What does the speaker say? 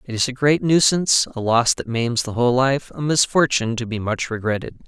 It is a great nuisance, a loss that maims the whole life, a misfortune to be much regretted.